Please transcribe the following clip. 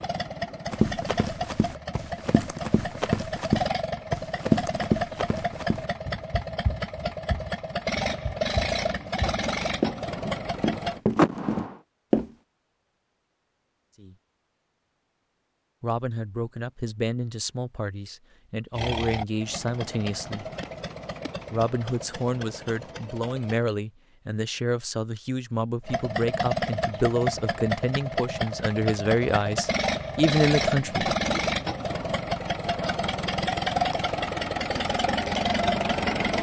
Robin had broken up his band into small parties, and all were engaged simultaneously. Robin Hood's horn was heard blowing merrily, and the sheriff saw the huge mob of people break up into billows of contending portions under his very eyes, even in the country.